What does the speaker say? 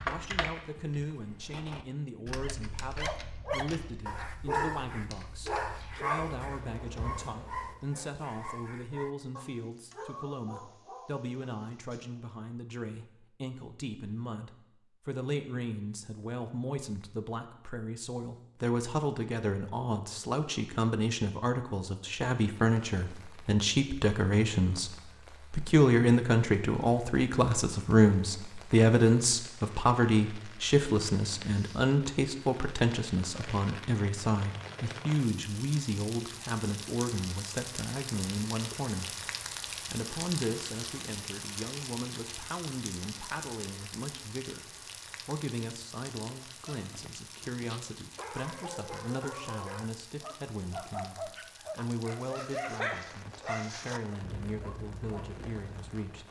washing out the canoe and chaining in the oars and paddle, we lifted it into the wagon box, piled our baggage on top, and set off over the hills and fields to Coloma, W and I trudging behind the dray, ankle deep in mud, for the late rains had well moistened the black prairie soil. There was huddled together an odd, slouchy combination of articles of shabby furniture and cheap decorations, peculiar in the country to all three classes of rooms, the evidence of poverty, shiftlessness, and untasteful pretentiousness upon every side. A huge, wheezy old cabinet organ was set diagonally in one corner, and upon this, as we entered, a young woman was pounding and paddling with much vigor, or giving us sidelong glances of curiosity. But after supper, another shower and a stiff headwind came, and we were well bedraggled by the time ferry landing near the little village of Erie was reached.